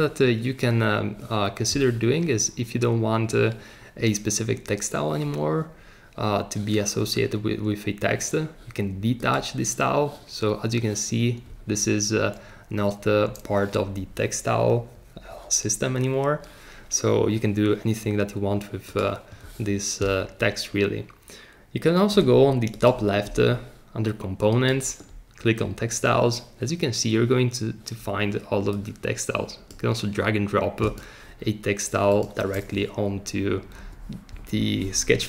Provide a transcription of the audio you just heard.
that you can consider doing is, if you don't want a specific text style anymore to be associated with a text, you can detach this style. So as you can see, this is not part of the text style system anymore. So you can do anything that you want with this text really. You can also go on the top left under components, click on text styles. As you can see, you're going to find all of the text styles. You can also drag and drop a text style directly onto the sketch